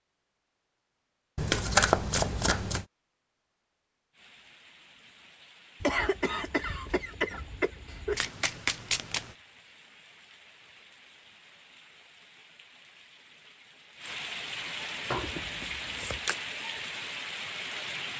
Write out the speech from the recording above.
(no speech)